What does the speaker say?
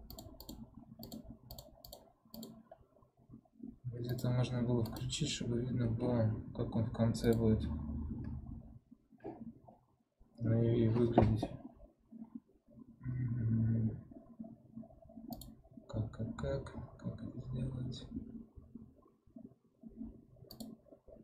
Это можно было включить, чтобы видно было, как он в конце будет выглядеть. Как это сделать?